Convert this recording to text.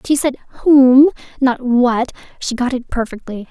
He said whom, not what. She got it perfectly.